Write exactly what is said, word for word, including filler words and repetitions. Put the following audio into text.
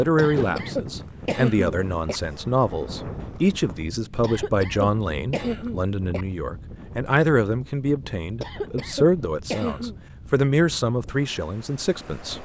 Literary Lapses, and the Other Nonsense novels. Each of these is published by John Lane, London and New York, and either of them can be obtained, absurd though it sounds, for the mere sum of three shillings and sixpence.